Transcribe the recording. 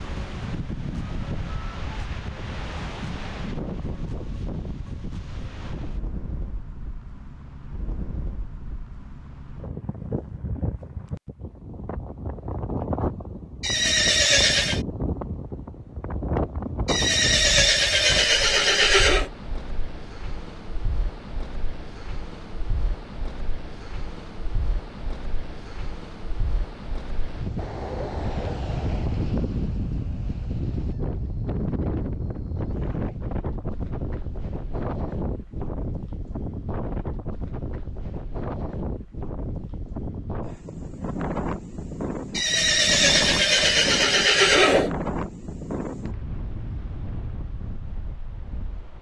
(no speech)